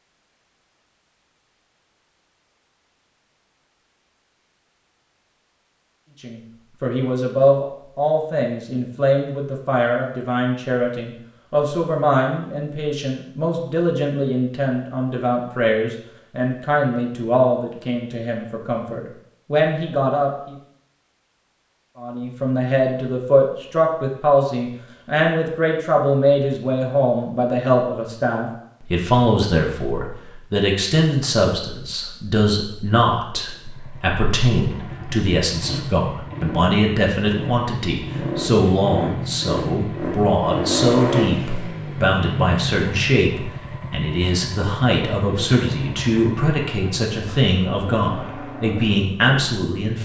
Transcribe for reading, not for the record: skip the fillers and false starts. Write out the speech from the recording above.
Teaching, for he was above all things inflamed with the fire of divine charity, of sober mind and patient, most diligently intent on devout prayers, and kindly to all that came to him for comfort. When he got up, he body from the head to the foot struck with palsy, and with great trouble made his way home by the help of a staff. It follows, therefore, that extended substance does not appertain to the essence of God, embody a definite quantity, so long, so broad, so deep, bounded by a certain shape, and it is the height of absurdity to predicate such a thing of God, a being absolutely